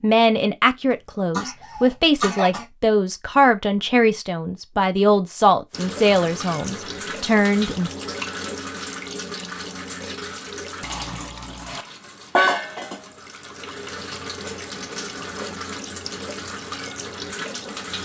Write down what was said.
Men in accurate clothes, with faces like those carved on cherry stones by the old salts in sailors' homes, turned and